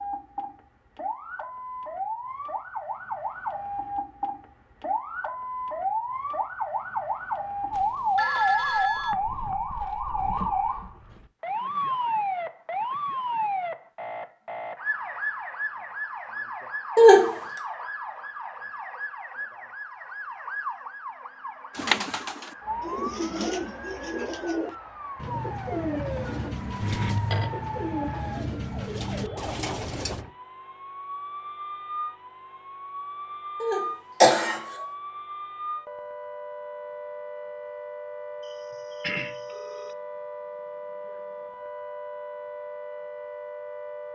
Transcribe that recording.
(no speech)